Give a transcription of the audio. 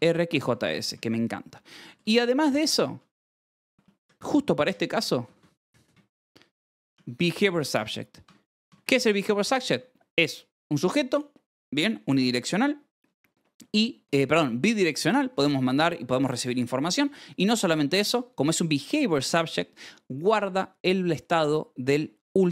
RxJS, que me encanta. Y además de eso, justo para este caso, Behavior Subject. ¿Qué es el Behavior Subject? Es un sujeto, bien, unidireccional, y, bidireccional, podemos mandar y podemos recibir información. Y no solamente eso, como es un Behavior Subject, guarda el estado del